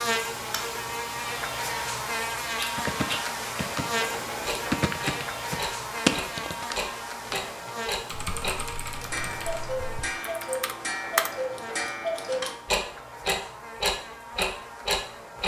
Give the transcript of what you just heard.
(no speech)